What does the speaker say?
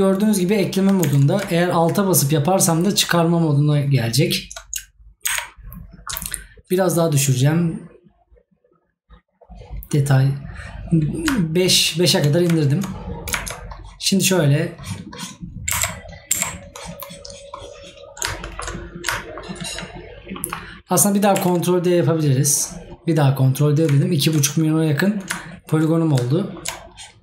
Gördüğünüz gibi ekleme modunda. Eğer alta basıp yaparsam da çıkarma moduna gelecek. Biraz daha düşüreceğim. Detay 5'e kadar indirdim. Şimdi şöyle aslında bir daha Ctrl D yapabiliriz. Bir daha Ctrl D dedim. 2,5 milyona yakın poligonum oldu.